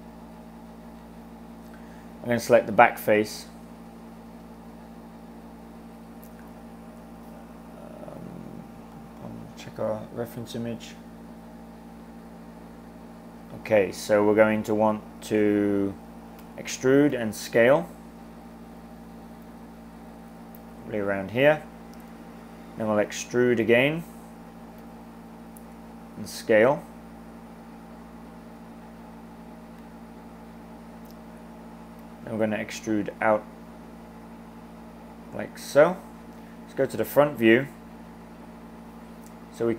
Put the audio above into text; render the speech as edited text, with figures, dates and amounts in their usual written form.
I'm going to select the back face. Check our reference image. Okay, so we're going to want to extrude and scale. Probably around here. Then we'll extrude again and scale. Then we're going to extrude out like so. Let's go to the front view so we